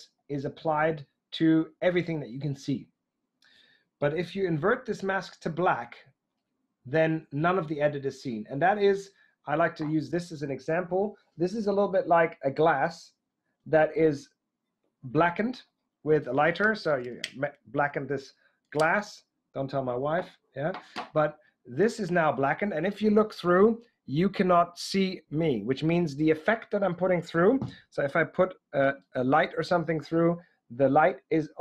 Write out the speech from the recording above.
is applied to everything that you can see. But if you invert this mask to black, then none of the edit is seen. And that is, I like to use this as an example. This is a little bit like a glass that is blackened with a lighter. So you blacken this glass. Don't tell my wife, yeah? But this is now blackened, and if you look through, you cannot see me, which means the effect that I'm putting through, so if I put a light or something through, the light is